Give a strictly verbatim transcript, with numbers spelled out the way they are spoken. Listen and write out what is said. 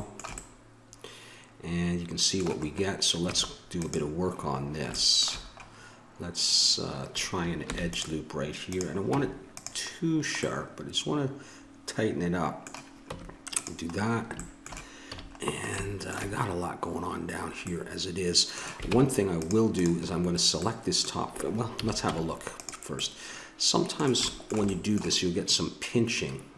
And you can see what we get. So let's do a bit of work on this. Let's uh, try an edge loop right here. I don't want it too sharp, but I just want to tighten it up. Do that. And I got a lot going on down here as it is. One thing I will do is I'm going to select this top. Well, let's have a look first. Sometimes when you do this, you'll get some pinching